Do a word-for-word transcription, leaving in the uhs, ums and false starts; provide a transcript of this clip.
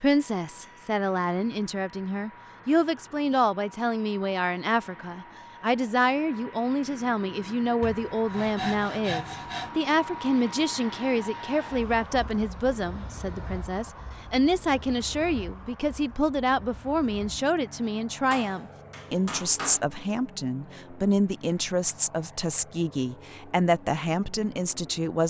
"Princess," said Aladdin, interrupting her, "you have explained all by telling me we are in Africa. I desire you only to tell me if you know where the old lamp now is." "The African magician carries it carefully wrapped up in his bosom," said the princess; "and this I can assure you, because he pulled it out before me and showed it to me in triumph." Interests of Hampton, but in the interests of Tuskegee, and that the Hampton Institute was